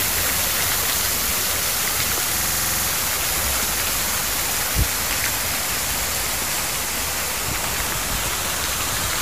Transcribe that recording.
(no speech)